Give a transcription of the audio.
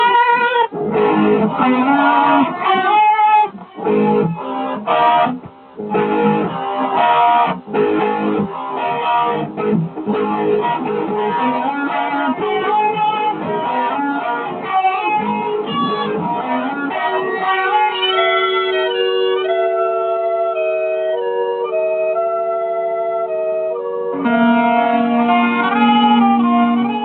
(no speech)